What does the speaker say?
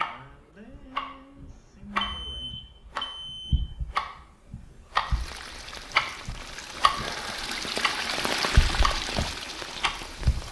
(no speech)